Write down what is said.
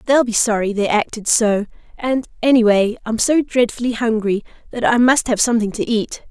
They'll be sorry they acted so, and anyway, I'm so dreadfully hungry that I must have something to eat.